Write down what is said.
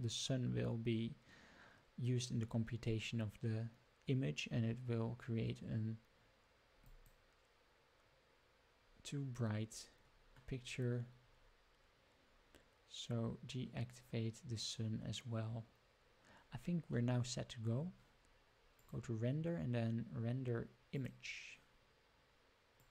the sun will be used in the computation of the image, and it will create a too bright picture. So deactivate the sun as well. I think we're now set to go. Go to render and then render image.